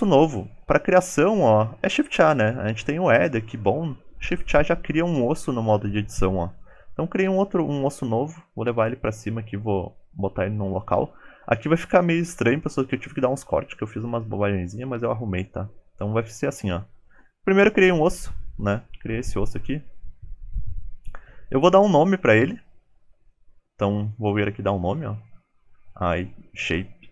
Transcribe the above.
novo. Para criação, ó, é Shift-A, né? A gente tem o Add aqui, bom. Shift-A já cria um osso no modo de edição, ó. Então criei um osso novo, vou levar ele para cima aqui, vou botar ele num local. Aqui vai ficar meio estranho, pessoal, que eu tive que dar uns cortes, que eu fiz umas bobagenzinhas, mas eu arrumei, tá? Então vai ser assim, ó. Primeiro eu criei um osso, né? Criei esse osso aqui. Eu vou dar um nome para ele. Então vou vir aqui dar um nome, ó. Aí, shape.